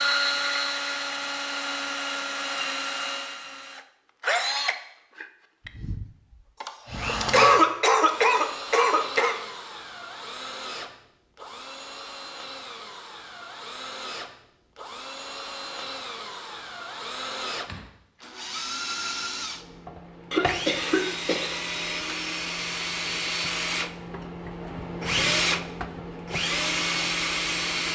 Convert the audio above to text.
(no speech)